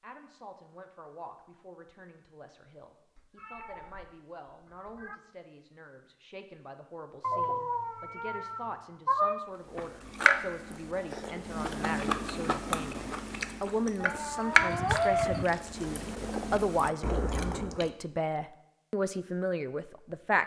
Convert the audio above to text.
Adam Salton went for a walk before returning to Lesser Hill. He felt that it might be well, not only to steady his nerves, shaken by the horrible scene, but to get his thoughts into some sort of order, so as to be ready to enter on the matter with certain plainly. A woman must sometimes express her gratitude, otherwise it will become too great to bear. Was he familiar with the fact